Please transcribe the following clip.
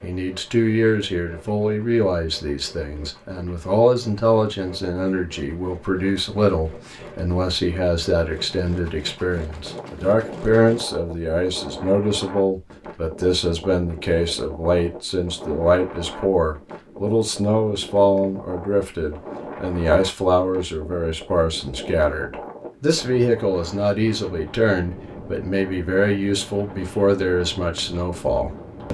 He needs 2 years here to fully realize these things, and with all his intelligence and energy will produce little unless he has that extended experience. The dark appearance of the ice is noticeable, but this has been the case of late since the light is poor. Little snow has fallen or drifted, and the ice flowers are very sparse and scattered. This vehicle is not easily turned, but may be very useful before there is much snowfall.